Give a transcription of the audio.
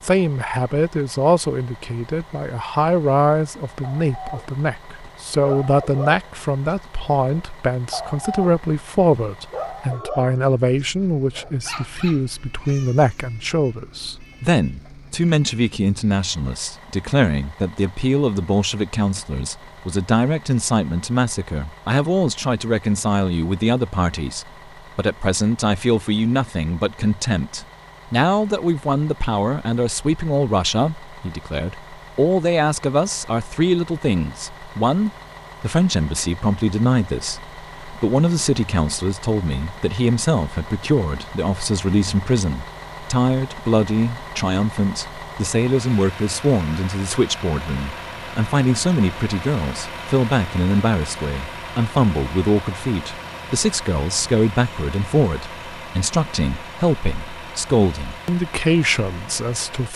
Same habit is also indicated by a high rise of the nape of the neck, so that the neck from that point bends considerably forward, and by an elevation which is diffused between the neck and shoulders. Then, two Mensheviki internationalists declaring that the appeal of the Bolshevik councillors was a direct incitement to massacre. I have always tried to reconcile you with the other parties, but at present I feel for you nothing but contempt. Now that we've won the power and are sweeping all Russia, he declared, all they ask of us are 3 little things. 1, the French embassy promptly denied this, but one of the city councillors told me that he himself had procured the officer's release from prison. Tired, bloody, triumphant, the sailors and workers swarmed into the switchboard room, and finding so many pretty girls, fell back in an embarrassed way, and fumbled with awkward feet. The 6 girls scurried backward and forward, instructing, helping, scolding. Indications as to